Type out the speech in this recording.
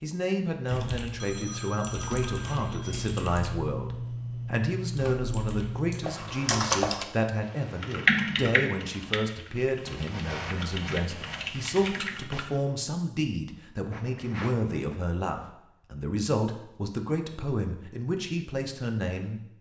His name had now penetrated throughout the greater part of the civilized world, and he was known as one of the greatest geniuses that had ever lived. The day when she first appeared to him in her crimson dress, he sought to perform some deed that would make him worthy of her love, and the result was the great poem in which he placed her name